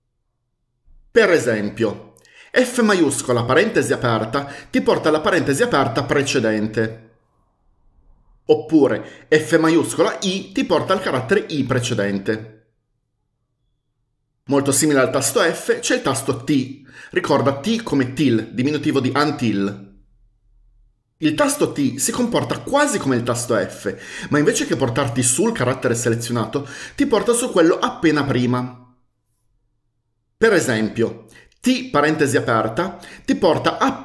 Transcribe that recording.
Per esempio, F maiuscola parentesi aperta ti porta alla parentesi aperta precedente. Oppure F maiuscola I ti porta al carattere I precedente. Molto simile al tasto F c'è il tasto T. Ricorda T come till, diminutivo di until. Il tasto T si comporta quasi come il tasto F, ma invece che portarti sul carattere selezionato, ti porta su quello appena prima. Per esempio, T parentesi aperta ti porta